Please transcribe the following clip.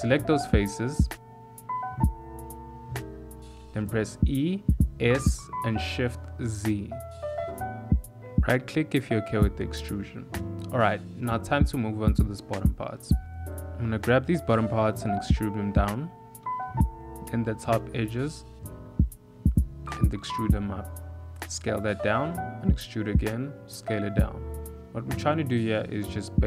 Select those faces, then press E, S, and Shift Z. Right click if you're okay with the extrusion. Alright, now time to move on to these bottom parts. I'm going to grab these bottom parts and extrude them down, then the top edges, and extrude them up. Scale that down and extrude again, scale it down. What we're trying to do here is just